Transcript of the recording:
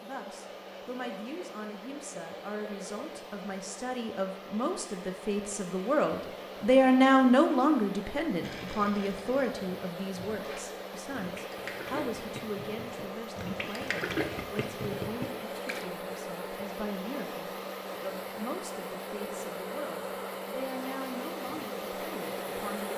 Thus, though my views on ahimsa are a result of my study of most of the faiths of the world, they are now no longer dependent upon the authority of these works. Besides, how was he to again traverse the planet whence he had only extricated himself as by a miracle? Of most of the faiths of the world, they are now no longer dependent upon the